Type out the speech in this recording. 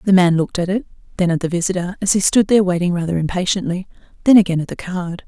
The man looked at it, then at the visitor, as he stood there waiting rather impatiently, then again at the card.